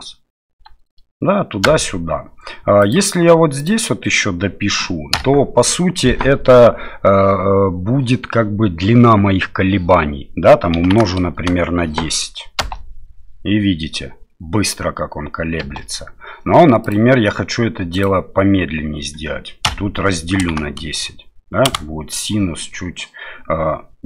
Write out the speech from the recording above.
Да, туда-сюда. Если я вот здесь вот еще допишу, то по сути это будет как бы длина моих колебаний. Да, там умножу, например, на 10. И видите, быстро как он колеблется. Но, например, я хочу это дело помедленнее сделать. Тут разделю на 10. Да, будет синус чуть